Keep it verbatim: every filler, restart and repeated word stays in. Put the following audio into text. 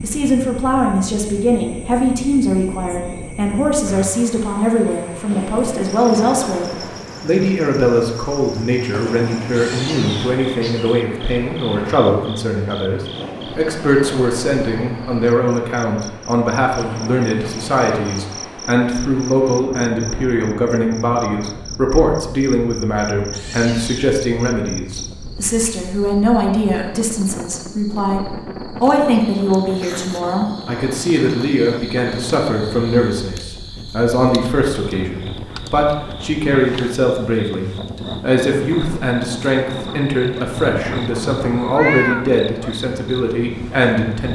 The season for plowing is just beginning. Heavy teams are required, and horses are seized upon everywhere, from the post as well as elsewhere. Lady Arabella's cold nature rendered her immune to anything in the way of pain or trouble concerning others. Experts were sending, on their own account, on behalf of learned societies, and through local and imperial governing bodies, reports dealing with the matter and suggesting remedies. The sister, who had no idea of distances, replied, "Oh, I think that he will be here tomorrow." I could see that Leah began to suffer from nervousness, as on the first occasion, but she carried herself bravely, as if youth and strength entered afresh into something already dead to sensibility and intention.